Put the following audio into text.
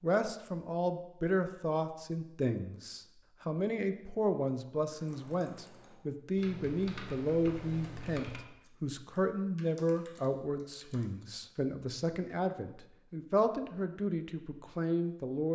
Rest from all bitter thoughts and things. How many a poor one's blessings went with thee beneath the low green tent, whose curtain never outward swings. Of the second Advent, and felt it her duty to proclaim the Lord